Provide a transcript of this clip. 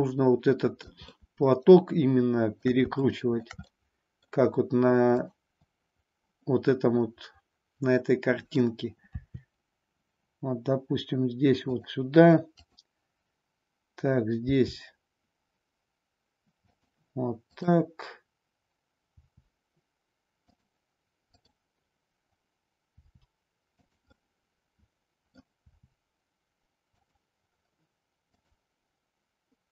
Нужно вот этот платок именно перекручивать, как вот на вот этом вот, на этой картинке. Вот, допустим, здесь вот сюда. Так, здесь вот так.